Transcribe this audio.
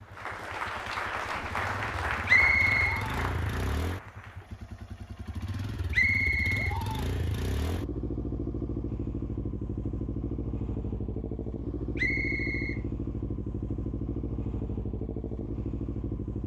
(no speech)